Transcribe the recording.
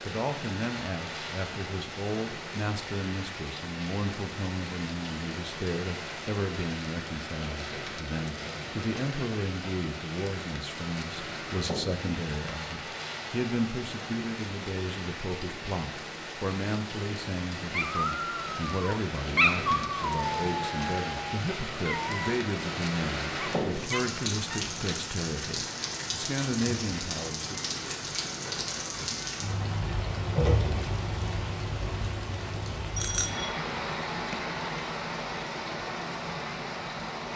Godolphin then acts after his old master and mistress in the mournful tones of a man who despaired of ever being reconciled to them. To the emperor, indeed, the war against France was a secondary object. He had been persecuted in the days of the Popish plot, where manfully saying what he thought, and what everybody now thinks about oaths and begging. The hypocrite evaded the demand with characteristic dexterity. The Scandinavian powers